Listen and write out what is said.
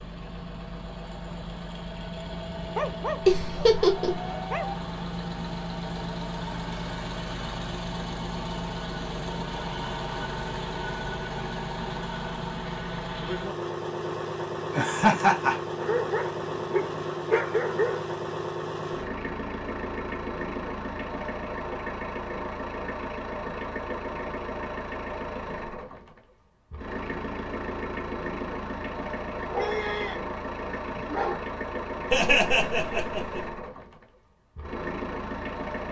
(no speech)